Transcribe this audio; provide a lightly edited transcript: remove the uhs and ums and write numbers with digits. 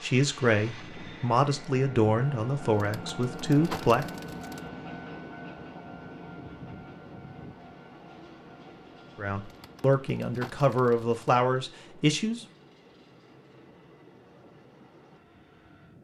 She is gray, modestly adorned on the thorax with 2 black brown, lurking under cover of the flowers. Issues